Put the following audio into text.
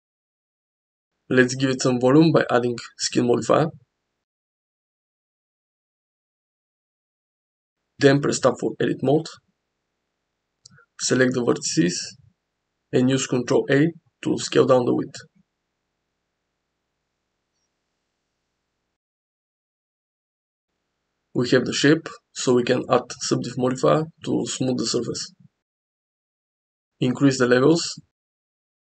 Let's give it some volume by adding skin modifier. Then press tab for edit mode. Select the vertices and use Ctrl A to scale down the width. We have the shape, so we can add subdiv modifier to smooth the surface. Increase the levels